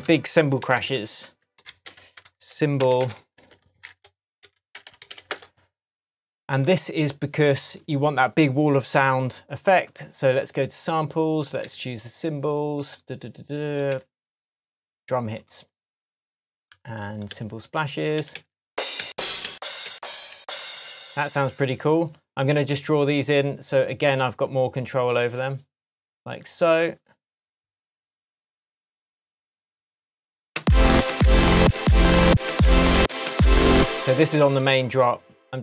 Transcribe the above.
big cymbal crashes. Cymbal. And this is because you want that big wall of sound effect. So let's go to samples. Let's choose the cymbals. Drum hits. And cymbal splashes. That sounds pretty cool. I'm going to just draw these in. So again, I've got more control over them. Like so. So this is on the main drop. I'm